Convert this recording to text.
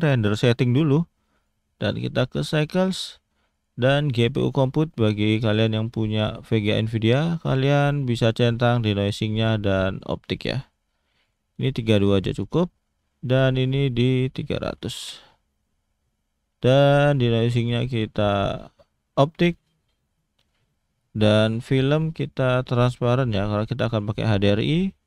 render setting dulu dan kita ke cycles dan GPU compute. Bagi kalian yang punya VGA Nvidia, kalian bisa centang denoisingnya dan optik ya. Ini 32 aja cukup dan ini di 300 dan denoisingnya kita optik dan film kita transparan ya, kalau kita akan pakai HDRI